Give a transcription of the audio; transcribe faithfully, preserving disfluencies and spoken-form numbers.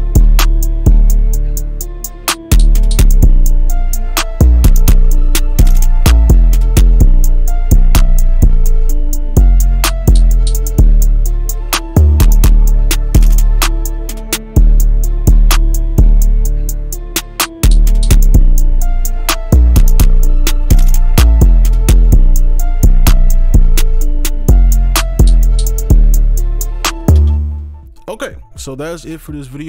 Okay, so that's it for this video.